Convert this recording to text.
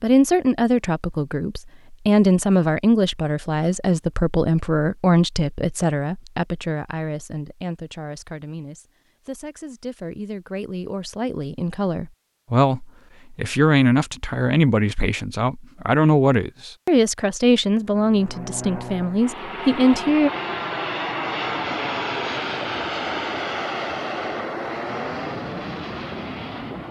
But in certain other tropical groups, and in some of our English butterflies, as the purple emperor, orange tip, etc., Apatura iris and Anthocharis cardaminus, the sexes differ either greatly or slightly in color. Well, if you're ain't enough to tire anybody's patience out, I don't know what is. Various crustaceans belonging to distinct families, the interior...